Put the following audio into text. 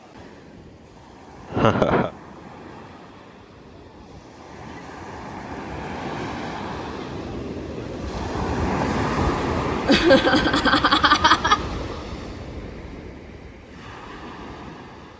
(no speech)